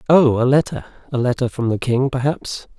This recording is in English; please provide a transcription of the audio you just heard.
Oh, a letter. A letter from the king, perhaps?